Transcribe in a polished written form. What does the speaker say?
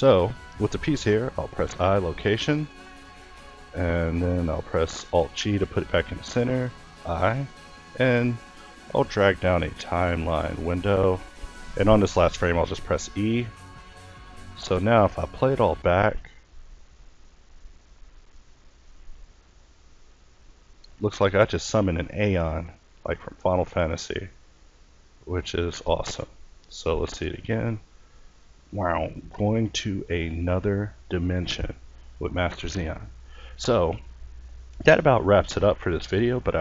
So with the piece here, I'll press I location, and then I'll press Alt G to put it back in the center, I, and I'll drag down a timeline window, and on this last frame I'll just press E. So now if I play it all back, looks like I just summoned an Aeon, like from Final Fantasy, which is awesome. So let's see it again. Wow, going to another dimension with Master Xeon. So that about wraps it up for this video, but